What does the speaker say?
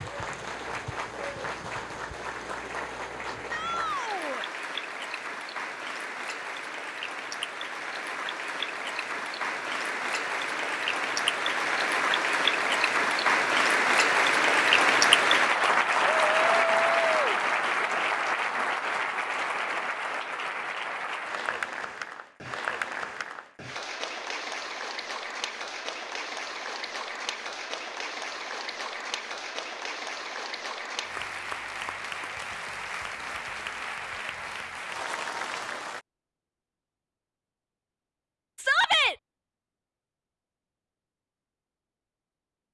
(no speech)